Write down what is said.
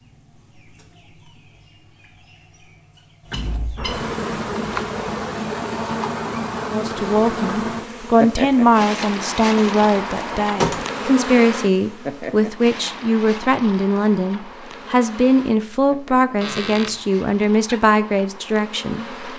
Was walking, gone 10 miles on the stony road that day. Conspiracy, with which you were threatened in London, has been in full progress against you under Mr. Bygrave's direction.